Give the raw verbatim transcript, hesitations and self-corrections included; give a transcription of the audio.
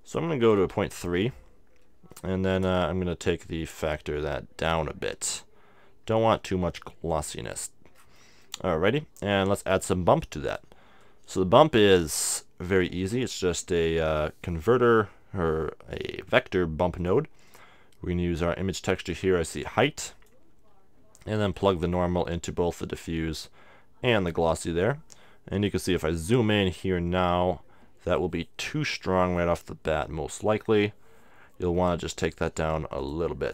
So I'm going to go to a point three, and then uh, I'm going to take the factor that down a bit. Don't want too much glossiness. Alrighty, and let's add some bump to that. So the bump is very easy. It's just a uh, converter or a vector bump node. We're going to use our image texture here as the height, and then plug the normal into both the diffuse and the glossy there. And you can see if I zoom in here now, that will be too strong right off the bat most likely. You'll want to just take that down a little bit.